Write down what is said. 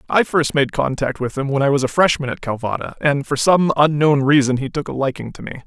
I first made contact with him when I was a freshman at Calvada, and for some unknown reason he took a liking to me.